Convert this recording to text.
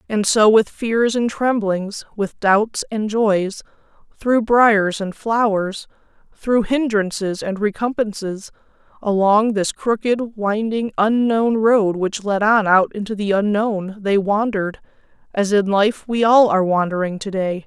And so with fears and tremblings, with doubts and joys, through briars and flowers, through hindrances and recompenses, along this crooked, winding, unknown road which led on out into the unknown, they wandered, as in life we all are wandering today.